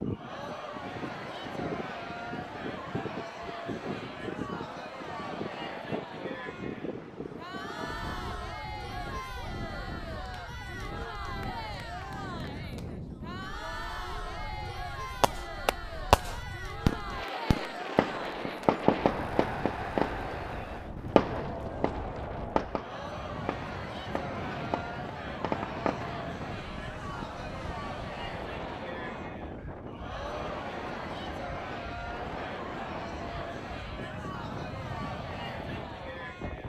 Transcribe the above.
(no speech)